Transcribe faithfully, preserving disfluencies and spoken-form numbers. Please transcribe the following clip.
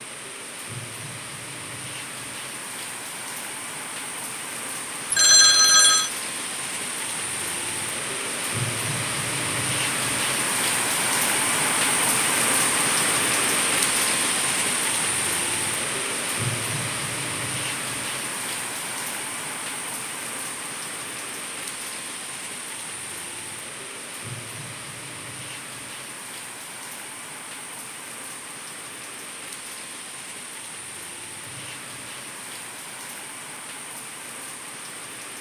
(no speech)